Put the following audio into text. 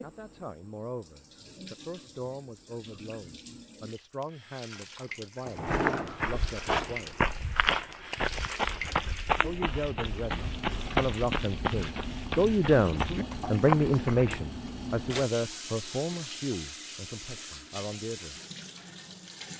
At that time, moreover, the first storm was overblown, and the strong hand of outward violence locked up its quiet. Go you Gelban Dreadnought, son of Lochlan's king, go you down and bring me information as to whether her former hue and complexion are on Deirdre.